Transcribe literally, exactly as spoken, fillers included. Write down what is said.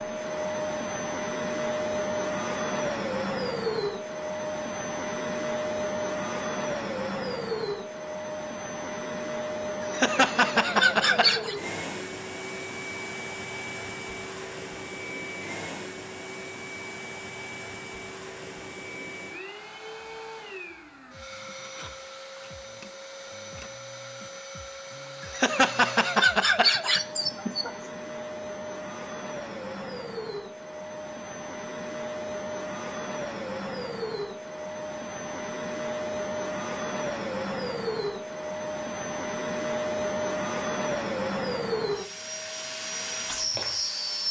(no speech)